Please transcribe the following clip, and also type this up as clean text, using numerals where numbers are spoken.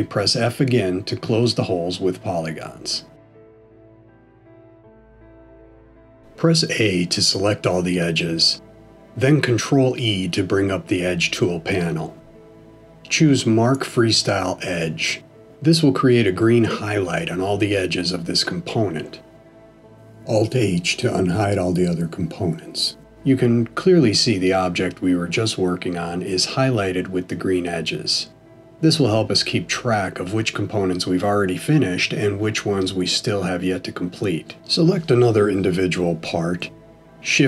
Press F again to close the holes with polygons. Press A to select all the edges, then Ctrl E to bring up the Edge tool panel. Choose Mark Freestyle Edge. This will create a green highlight on all the edges of this component. Alt H to unhide all the other components. You can clearly see the object we were just working on is highlighted with the green edges. This will help us keep track of which components we've already finished and which ones we still have yet to complete. Select another individual part, Shift